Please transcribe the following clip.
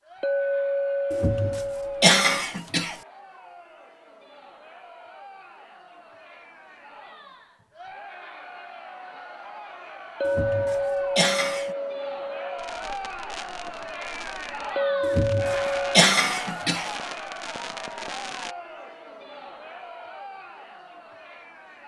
(no speech)